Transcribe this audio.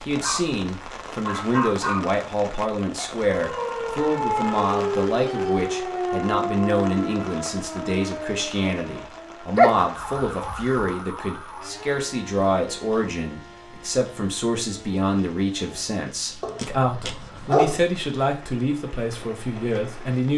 He had seen, from his windows in Whitehall Parliament Square, filled with a mob the like of which had not been known in England since the days of Christianity, a mob full of a fury that could scarcely draw its origin, except from sources beyond the reach of sense. When he said he should like to leave the place for a few years, and he knew